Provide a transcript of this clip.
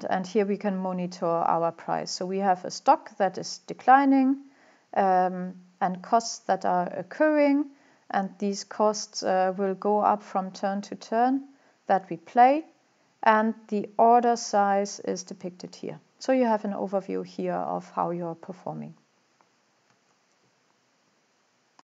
And here we can monitor our price. So we have a stock that is declining and costs that are occurring. And these costs will go up from turn to turn that we play. And the order size is depicted here. So you have an overview here of how you're performing.